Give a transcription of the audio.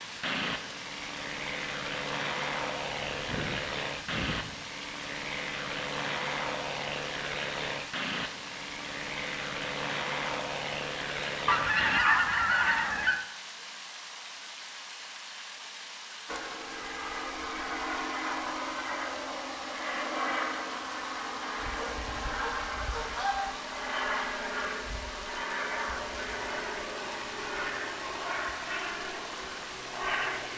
(no speech)